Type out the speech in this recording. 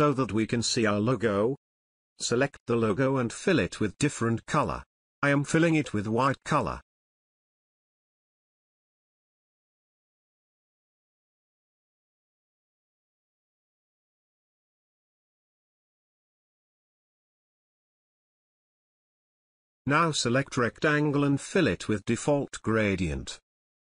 so that we can see our logo. Select the logo and fill it with different color. I am filling it with white color. Now select rectangle and fill it with default gradient.